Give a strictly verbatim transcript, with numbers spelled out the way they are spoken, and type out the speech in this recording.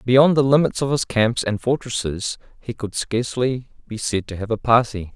Beyond the limits of his camps and fortresses, he could scarcely be said to have a party.